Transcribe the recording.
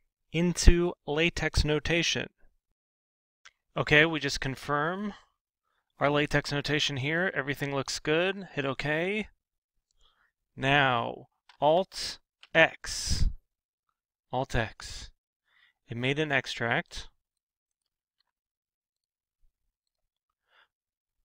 into LaTeX notation. Okay, we just confirm our LaTeX notation here. Everything looks good. Hit OK. Now, Alt-X. Alt-X. It made an extract.